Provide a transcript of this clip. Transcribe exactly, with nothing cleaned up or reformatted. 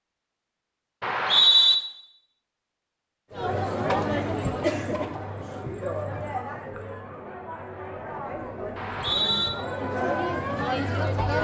(no speech)